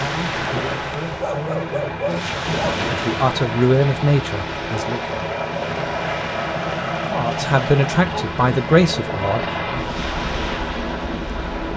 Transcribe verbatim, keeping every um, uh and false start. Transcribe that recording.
The utter ruin of nature has lit them. Hearts have been attracted by the grace of God.